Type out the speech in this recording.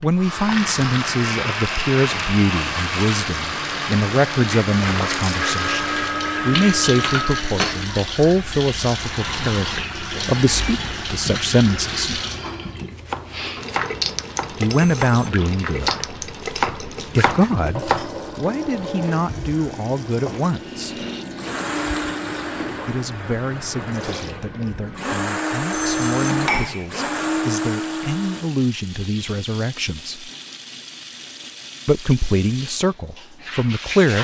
When we find sentences of the purest beauty and wisdom in the records of a man's conversation, we may safely purport them the whole philosophical character of the speaker to such sentences. He went about doing good. If God, why did he not do all good at once? It is very significant that neither in Acts nor in the epistles is there any allusion to these resurrections. But completing the circle, from the clearest